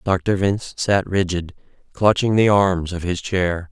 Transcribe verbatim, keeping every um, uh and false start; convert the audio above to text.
Doctor Vince sat rigid, clutching the arms of his chair.